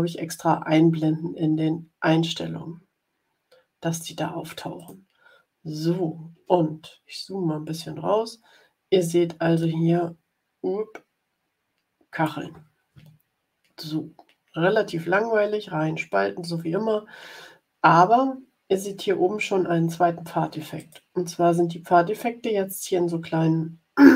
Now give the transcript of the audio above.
ich extra einblenden in den Einstellungen, dass die da auftauchen. So, und ich zoome mal ein bisschen raus. Ihr seht also hier Kacheln. So, relativ langweilig, Reihen, Spalten, so wie immer. Aber ihr seht hier oben schon einen zweiten Pfadeffekt. Und zwar sind die Pfadeffekte jetzt hier in so kleinen